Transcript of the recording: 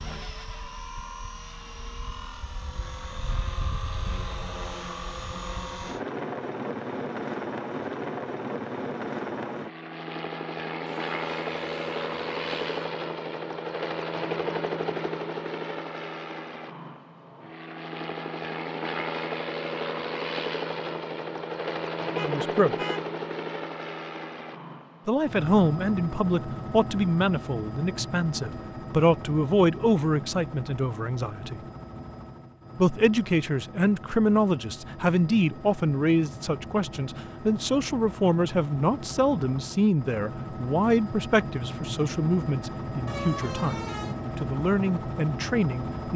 The life at home and in public ought to be manifold and expansive, but ought to avoid over-excitement and over-anxiety. Both educators and criminologists have indeed often raised such questions, and social reformers have not seldom seen their wide perspectives for social movements in future time, to the learning and training